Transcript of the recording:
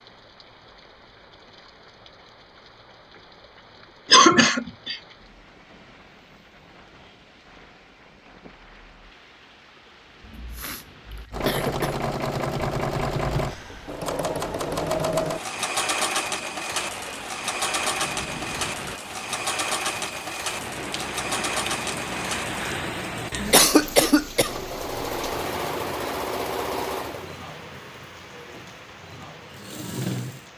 (no speech)